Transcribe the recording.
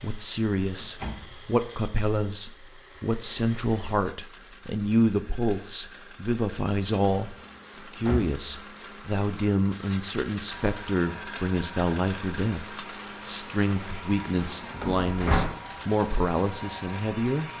what Sirius, what Capella's, what central heart, and you the pulse, vivifies all. Curious, thou dim, uncertain spectre, bringest thou life or death? Strength, weakness, blindness, more paralysis and heavier?